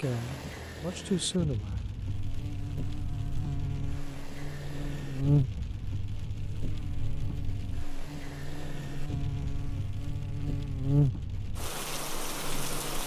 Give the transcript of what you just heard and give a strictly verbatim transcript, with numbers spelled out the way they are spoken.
uh, much too soon, am I? Mm. Mm.